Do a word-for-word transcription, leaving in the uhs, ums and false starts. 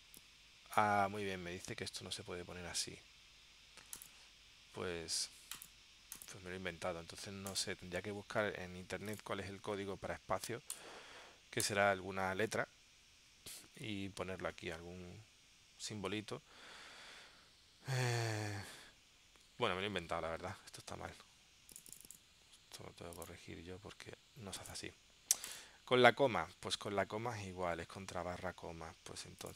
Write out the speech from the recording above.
Ah, muy bien, me dice que esto no se puede poner así. Pues, pues me lo he inventado. Entonces no sé, tendría que buscar en internet cuál es el código para espacio, que será alguna letra, y ponerlo aquí, algún simbolito. Eh, bueno, me lo he inventado, la verdad. Esto está mal. Esto lo tengo que corregir yo porque no se hace así. Con la coma, pues con la coma es igual, es contra barra coma. Pues entonces